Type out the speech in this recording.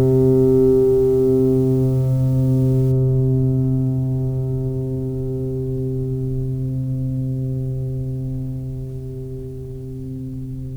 (no speech)